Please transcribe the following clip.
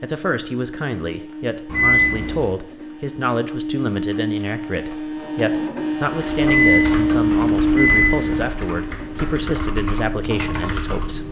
At the first he was kindly, yet honestly told his knowledge was too limited and inaccurate. Yet, notwithstanding this and some almost rude repulses afterward, he persisted in his application and his hopes.